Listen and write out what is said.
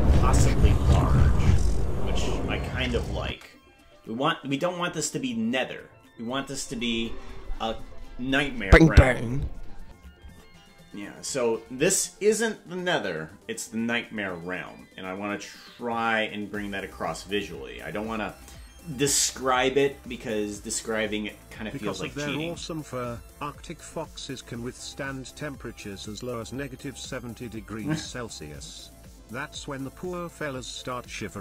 possibly large, which I kind of like. We don't want this to be Nether. We want this to be a nightmare realm. Bang. Yeah, so this isn't the Nether, it's the Nightmare Realm, and I want to try and bring that across visually. I don't want to describe it, because describing it kind of feels like cheating. Because of their awesome fur, Arctic foxes can withstand temperatures as low as -70 degrees Celsius. That's when the poor fellas start shivering.